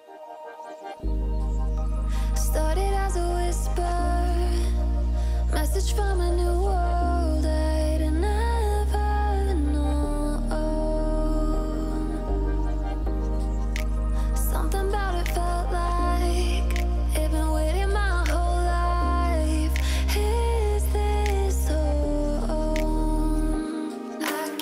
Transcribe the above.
Started as a whisper, message from a new world I'd never known. Something about it felt like it'd been waiting my whole life. Is this home? I